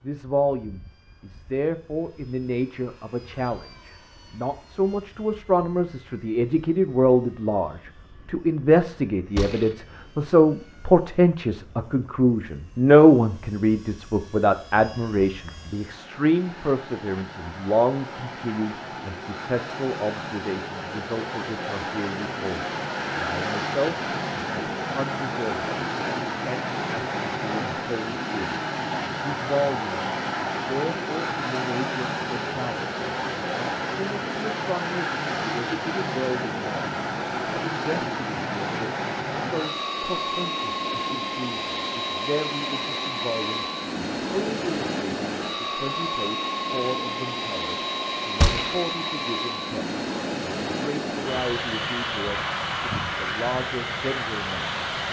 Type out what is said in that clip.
This volume is therefore in the nature of a challenge, not so much to astronomers as to the educated world at large, to investigate the evidence for so portentous a conclusion. No one can read this book without admiration for the extreme perseverance and long continued and successful observations results of which are here recorded. I myself have undeserved this volume, therefore, in the nature of the challenge, not so much to astronomers as the educated world at large, to investigate the evidence so portentous a conclusion. This very interesting volume fully illustrating the 20 plates, 4 of them colored, and then 40 division text, and a great variety of details in the larger general map.